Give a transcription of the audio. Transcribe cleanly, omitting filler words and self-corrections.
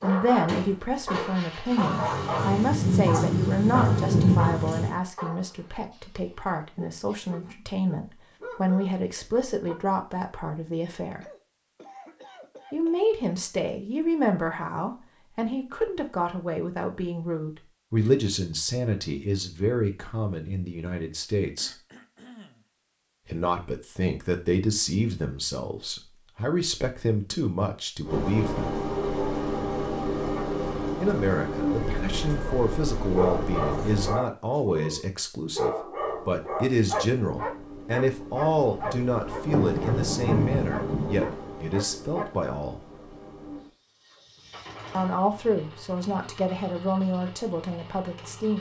And then, if you press me for an opinion, I must say that you are not justifiable in asking Mr. Peck to take part in a social entertainment when we had explicitly dropped that part of the affair." "You made him stay, you remember how, and he couldn't have got away without being rude." "Religious insanity is very common in the United States." "Cannot but think that they deceive themselves. I respect them too much to believe them. In America, the passion for physical well-being is not always exclusive, but it is general, and if all do not feel it in the same manner, yet it is felt by all." "On all through, so as not to get ahead of Romeo or Tybalt in the public esteem."